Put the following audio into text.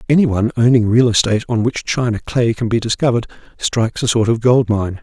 Anyone owning real estate on which china clay can be discovered strikes a sort of gold mine.